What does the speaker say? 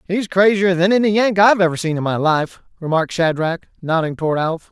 "He's crazier than any Yank I've ever seen in my life," remarked Shadrach, nodding toward Alf.